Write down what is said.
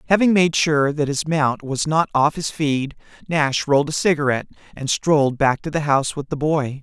Having made sure that his mount was not off his feed, Nash rolled a cigarette and strolled back to the house with the boy.